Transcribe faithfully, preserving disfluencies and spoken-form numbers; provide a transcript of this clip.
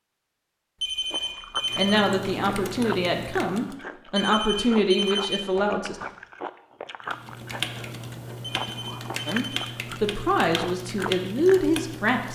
And now that the opportunity had come, an opportunity which, if allowed to... The prize was to elude his grasp.